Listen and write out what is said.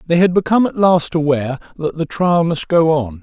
They had become at last aware that the trial must go on,